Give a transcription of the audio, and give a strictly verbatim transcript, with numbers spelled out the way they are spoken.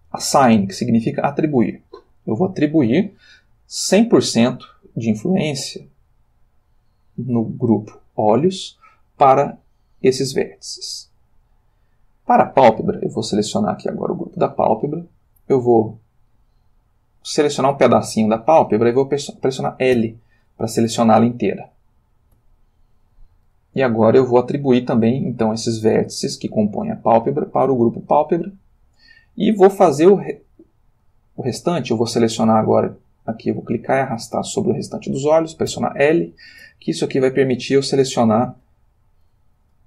assign, que significa atribuir. Eu vou atribuir cem por cento de influência no grupo olhos para esses vértices. Para a pálpebra, eu vou selecionar aqui agora o grupo da pálpebra. Eu vou selecionar um pedacinho da pálpebra e vou pressionar L para selecioná-la inteira. E agora eu vou atribuir também então esses vértices que compõem a pálpebra para o grupo pálpebra. E vou fazer o, re... o restante, eu vou selecionar agora, aqui eu vou clicar e arrastar sobre o restante dos olhos, pressionar L, que isso aqui vai permitir eu selecionar